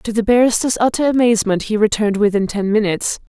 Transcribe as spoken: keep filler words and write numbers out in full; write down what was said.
To the barrister's utter amazement, he returned within ten minutes.